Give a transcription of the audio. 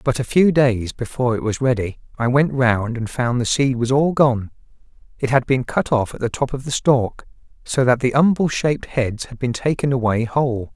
But a few days before it was ready, I went round and found the seed was all gone. It had been cut off at the top of the stalk, so that the umbel-shaped heads had been taken away whole.